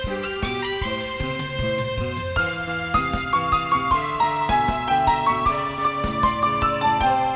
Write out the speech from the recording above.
(no speech)